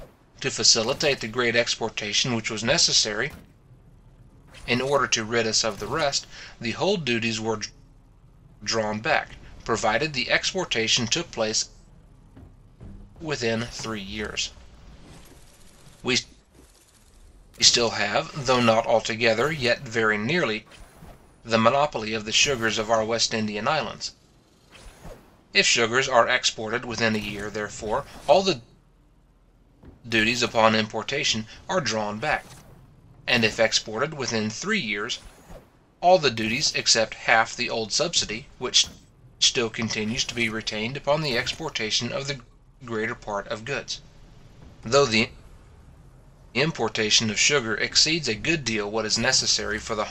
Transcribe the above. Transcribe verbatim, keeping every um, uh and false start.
To facilitate the great exportation which was necessary, in order to rid us of the rest, the whole duties were drawn back, provided the exportation took place within three years. We still have, though not altogether, yet very nearly, the monopoly of the sugars of our West Indian islands. If sugars are exported within a year, therefore, all the duties upon importation are drawn back; and if exported within three years, all the duties except half the old subsidy, which still continues to be retained upon the exportation of the greater part of goods. Though the importation of sugar exceeds a good deal what is necessary for the